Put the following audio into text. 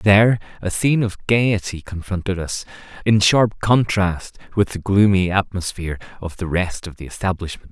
There, a scene of gaiety confronted us, in sharp contrast with the gloomy atmosphere of the rest of the establishment.